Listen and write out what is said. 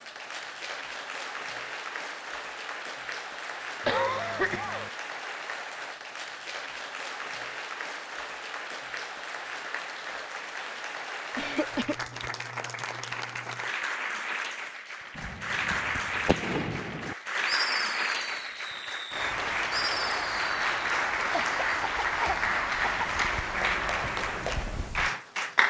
(no speech)